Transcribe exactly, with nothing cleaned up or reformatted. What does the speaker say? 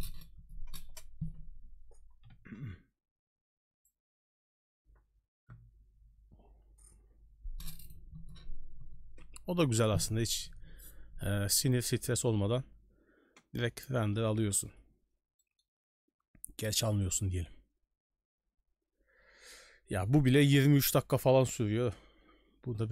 O da güzel aslında, hiç e, sinir stres olmadan direkt render alıyorsun. Geç almıyorsun diyelim. Ya bu bile yirmi üç dakika falan sürüyor. Burada